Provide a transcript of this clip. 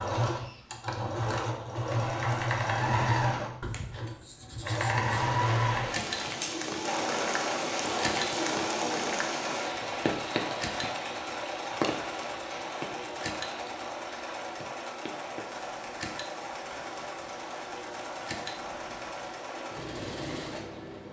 (no speech)